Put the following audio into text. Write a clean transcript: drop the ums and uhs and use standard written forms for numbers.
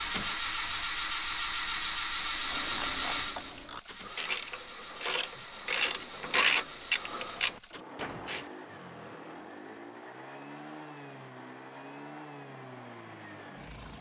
(no speech)